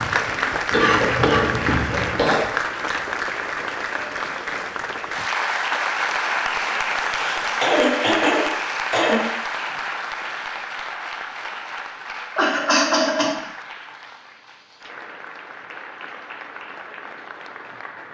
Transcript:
(no speech)